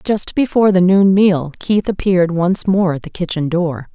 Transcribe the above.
Just before the noon meal, Keith appeared once more at the kitchen door.